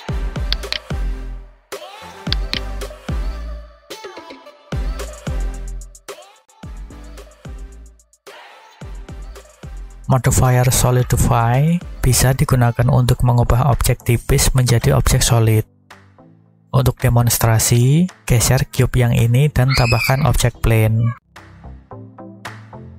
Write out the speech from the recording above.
Modifier Solidify bisa digunakan untuk mengubah objek tipis menjadi objek solid. Untuk demonstrasi, geser cube yang ini dan tambahkan objek plane.